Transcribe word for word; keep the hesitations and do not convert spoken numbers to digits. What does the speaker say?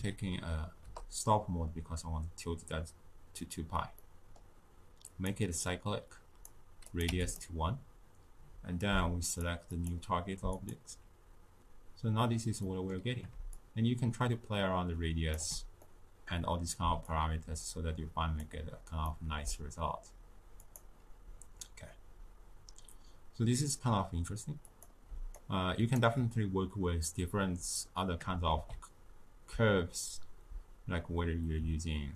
taking a stop mode because I want to tilt that to two pi. Make it cyclic, radius to one, and then we select the new target object. So now this is what we're getting. And you can try to play around the radius and all these kind of parameters so that you finally get a kind of nice result. Okay. So this is kind of interesting. Uh, you can definitely work with different other kinds of curves, like whether you're using